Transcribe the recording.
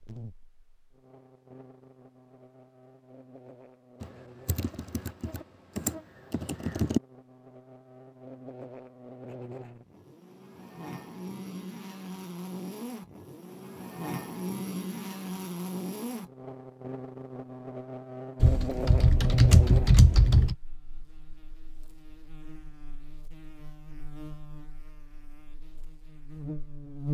(no speech)